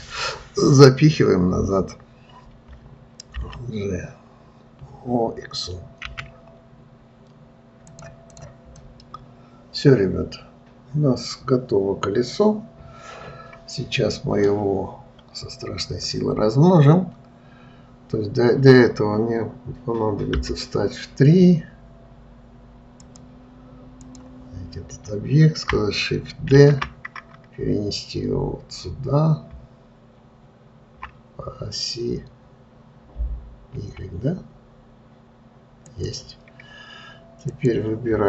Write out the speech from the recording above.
Запихиваем назад g о x. Все, ребят, у нас готово колесо. Сейчас мы его со страшной силой размножим. То есть для этого мне понадобится встать в 3. Этот объект, сказать Shift-D, перенести его вот сюда, по оси Y, да? Есть. Теперь выбираем